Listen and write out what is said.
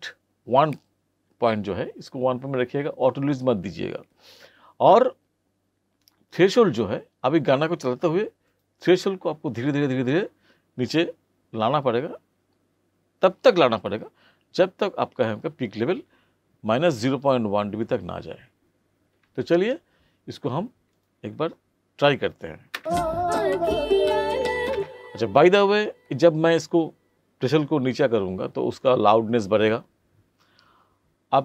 1 point जो है इसको 1 पे में रखिएगा, ऑटो रिलीज मत दीजिएगा। और थ्रेशोल्ड जो है अभी गाना को चलाते हुए थ्रेशोल्ड को आपको धीरे धीरे नीचे लाना पड़ेगा, तब तक लाना पड़ेगा जब तक आपका पीक लेवल -0.1 dB तक ना जाए। तो चलिए इसको हम एक बार ट्राई करते हैं। अच्छा, बाय द वे जब मैं इसको थ्रेशोल्ड को नीचा करूँगा तो उसका लाउडनेस बढ़ेगा।